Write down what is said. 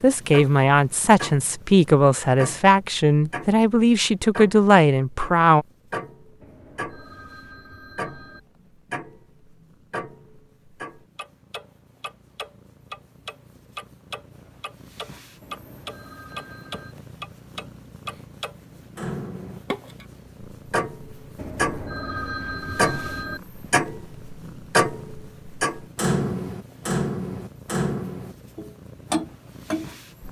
This gave my aunt such unspeakable satisfaction that I believe she took a delight in prowling.